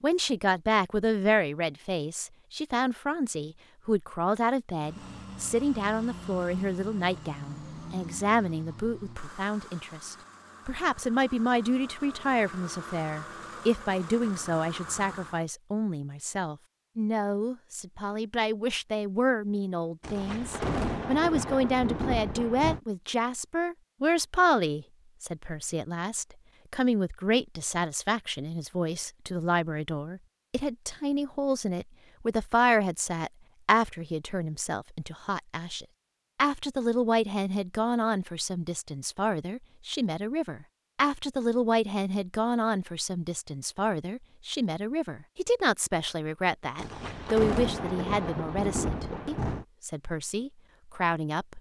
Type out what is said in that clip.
When she got back with a very red face, she found Phronsie, who had crawled out of bed, sitting down on the floor in her little nightgown, and examining the boot with profound interest. "Perhaps it might be my duty to retire from this affair, if by doing so I should sacrifice only myself." "No," said Polly, "but I wish they were mean old things. When I was going down to play a duet with Jasper—" "Where's Polly?" said Percy at last, coming with great dissatisfaction in his voice to the library door. It had tiny holes in it where the fire had sat after he had turned himself into hot ashes. After the little white hen had gone on for some distance farther, she met a river. He did not specially regret that, though he wished that he had been more reticent. "Said Percy, crowding up